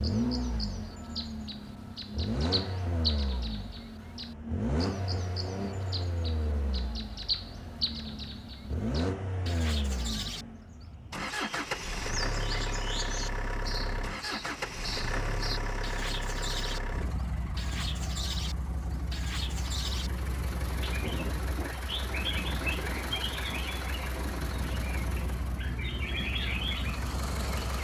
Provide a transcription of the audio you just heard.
(no speech)